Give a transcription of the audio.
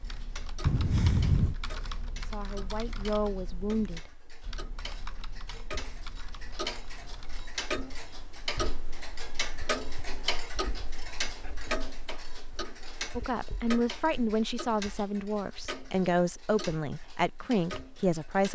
Saw her white yo was wounded. Woke up and was frightened when she saw the 7 dwarfs, and goes openly. At Krink, he has a price